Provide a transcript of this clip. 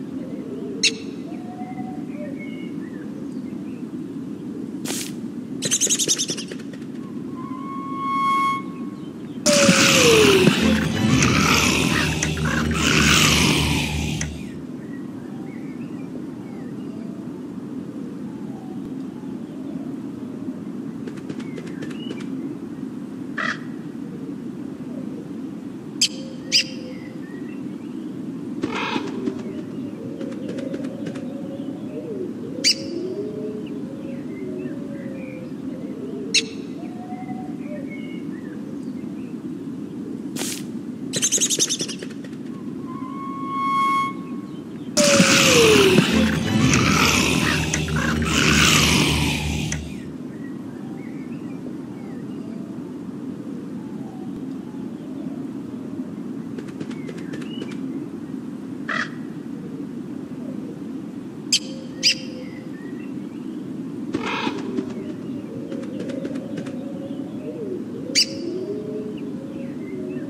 (no speech)